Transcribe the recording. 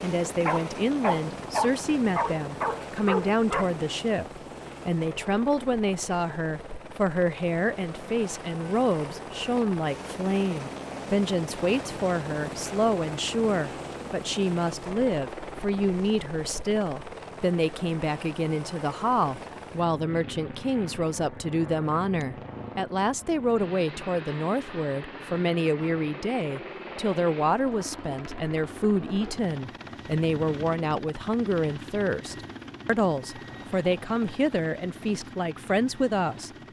And as they went inland, Circe met them, coming down toward the ship. And they trembled when they saw her, for her hair and face and robes shone like flame. Vengeance waits for her, slow and sure, but she must live, for you need her still. Then they came back again into the hall, while the merchant kings rose up to do them honor. At last they rode away toward the northward, for many a weary day, till their water was spent and their food eaten, and they were worn out with hunger and thirst. Turtles, for they come hither and feast like friends with us,